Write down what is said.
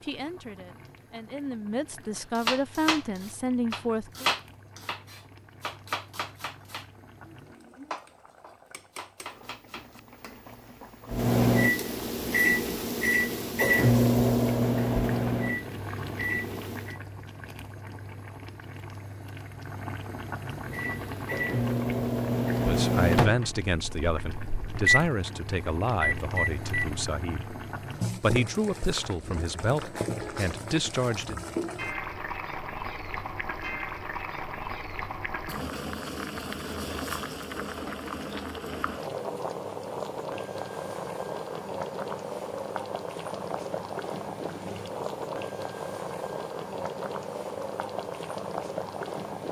She entered it, and in the midst discovered a fountain, sending forth... As I advanced against the elephant, desirous to take alive the haughty Tipu Sahib, but he drew a pistol from his belt and discharged it.